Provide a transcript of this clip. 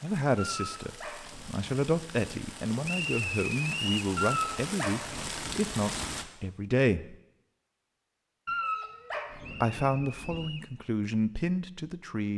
I've had a sister. I shall adopt Etty, and when I go home, we will write every week, if not every day. I found the following conclusion pinned to the tree